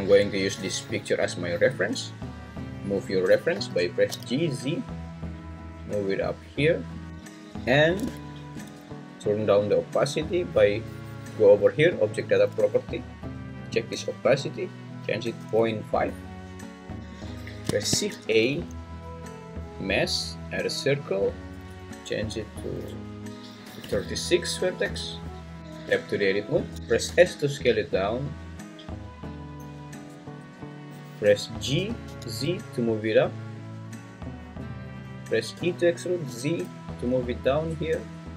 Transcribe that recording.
I'm going to use this picture as my reference. Move your reference by press GZ, move it up here, and turn down the opacity by go over here, object data property, check this opacity, change it 0.5, press Shift A, mesh, add a circle, change it to 36 vertex, tap to the edit mode, press S to scale it down, press G, Z to move it up, press E to extrude, Z to move it down here,